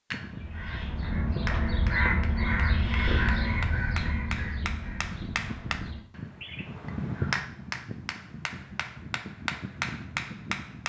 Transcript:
(no speech)